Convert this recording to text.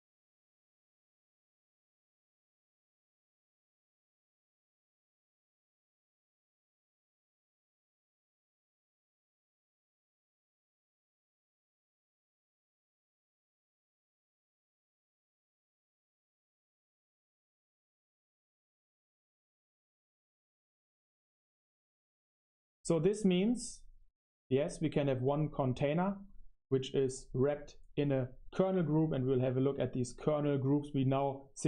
So this means, yes, we can have one container which is wrapped in a kernel group, and we'll have a look at these kernel groups. We now